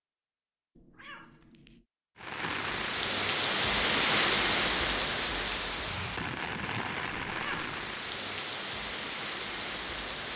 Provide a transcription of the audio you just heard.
(no speech)